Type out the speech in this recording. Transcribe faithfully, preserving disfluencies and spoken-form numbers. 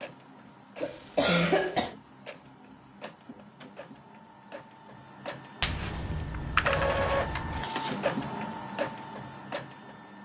(no speech)